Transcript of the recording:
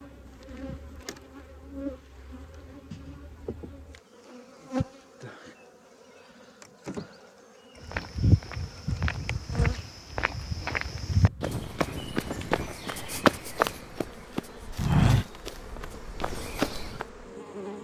(no speech)